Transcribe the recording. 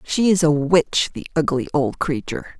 She is a witch, the ugly old creature.